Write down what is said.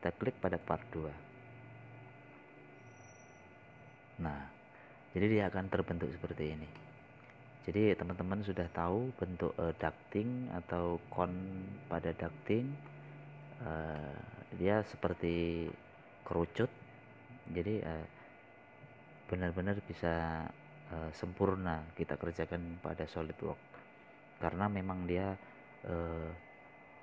Kita klik pada part 2. Nah, jadi dia akan terbentuk seperti ini. Jadi teman-teman sudah tahu bentuk ducting atau kon pada ducting. Dia seperti kerucut. Jadi benar-benar bisa sempurna kita kerjakan pada SolidWorks, karena memang dia